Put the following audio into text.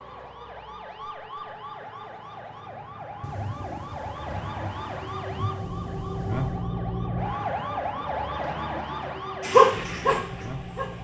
Hah?